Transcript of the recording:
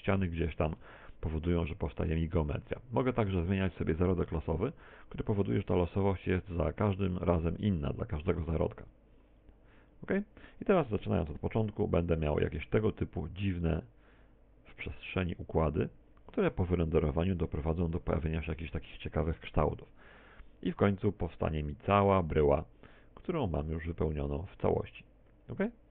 ściany gdzieś tam powodują, że powstaje mi geometria. Mogę także zmieniać sobie zarodek losowy, który powoduje, że ta losowość jest za każdym razem inna dla każdego zarodka. OK? I teraz zaczynając od początku będę miał jakieś tego typu dziwne w przestrzeni układy, które po wyrenderowaniu doprowadzą do pojawienia się jakichś takich ciekawych kształtów. I w końcu powstanie mi cała bryła, którą mam już wypełnioną w całości. OK?